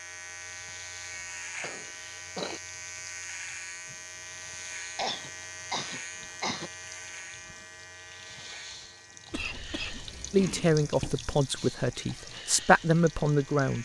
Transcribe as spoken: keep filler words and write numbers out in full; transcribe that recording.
Lee tearing off the pods with her teeth, spat them upon the ground,